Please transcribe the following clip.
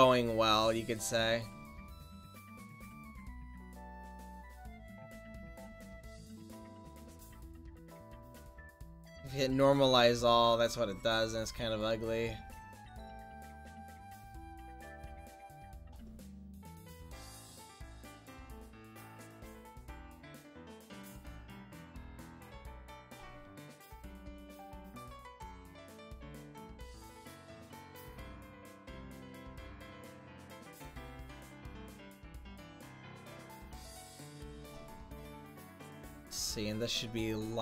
going well, you could say. If you hit normalize all, that's what it does, and it's kind of ugly. See, and this should be